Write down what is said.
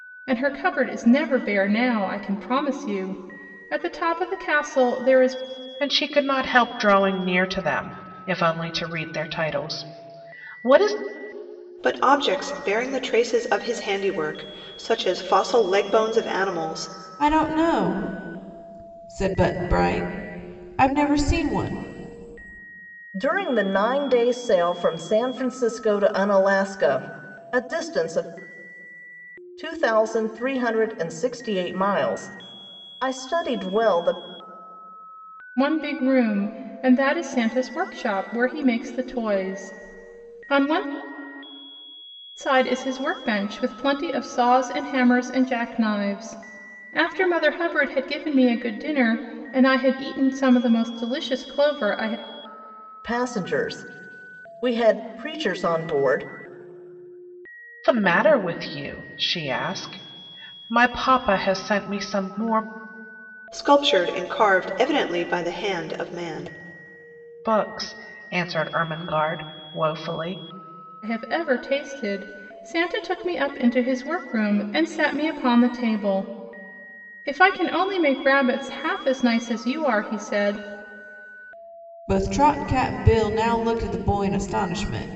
And her cupboard is never bare now, I can promise you. At the top of the castle there is..." And she could not help drawing near to them, if only to read their titles. "What is..." But objects bearing the traces of his handiwork, such as fossil leg bones of animals... "I don't know," said Button-Bright. "I've never seen one." During the 9-day sail from San Francisco to Unalaska, a distance of 2,368 miles, I studied well the one big room, and that is Santa's workshop, where he makes the toys. On one side is his workbench, with plenty of saws and hammers and jackknives. After Mother Hubbard had given me a good dinner, and I had eaten some of the most delicious clover I had passengers. We had preachers on board. "What's the matter with you?" she asked. "My papa has sent me some more..." Sculptured and carved evidently by the hand of man. "Books," answered Ermengarde, woefully. "I have ever tasted. Santa took me up into his workroom and sat me upon the table. 'If I can only make rabbits half as nice as you are,' he said." Both Trot and Cap'n Bill now looked at the boy in astonishment.